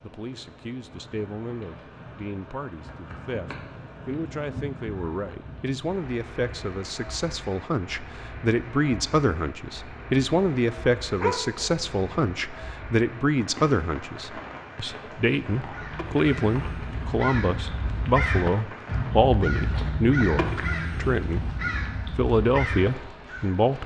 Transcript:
The police accused the stablemen of being parties to the theft, in which I think they were right. It is one of the effects of a successful hunch that it breeds other hunches. It is one of the effects of a successful hunch that it breeds other hunches. Dayton, Cleveland, Columbus, Buffalo, Albany, New York, Trenton, Philadelphia, and Baltimore.